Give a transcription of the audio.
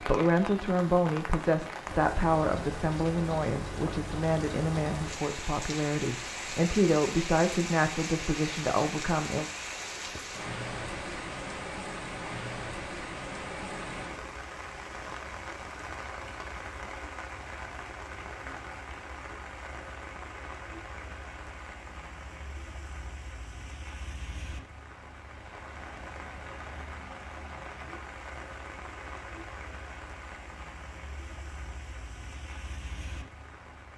But Lorenzo Tornabuoni possessed that power of dissembling annoyance which is demanded in a man who courts popularity, and Tito, besides his natural disposition to overcome it,